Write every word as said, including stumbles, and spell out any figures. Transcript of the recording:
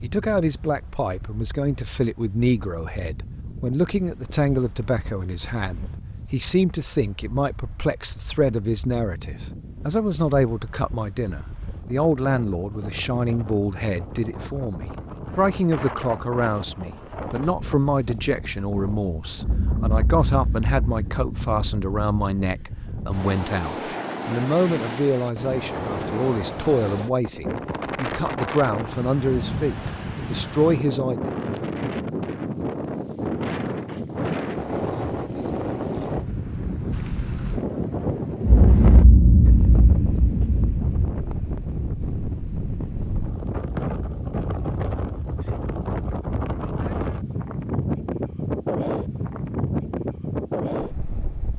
He took out his black pipe and was going to fill it with Negro head, when looking at the tangle of tobacco in his hand, he seemed to think it might perplex the thread of his narrative. As I was not able to cut my dinner, the old landlord with a shining bald head did it for me. The striking of the clock aroused me, but not from my dejection or remorse, and I got up and had my coat fastened around my neck and went out. In a moment of realization, after all his toil and waiting, he cut the ground from under his feet, destroy his idol.